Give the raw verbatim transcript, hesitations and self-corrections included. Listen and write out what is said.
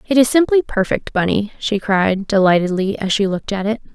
"It is simply perfect, Bunny," she cried delightedly as she looked at it.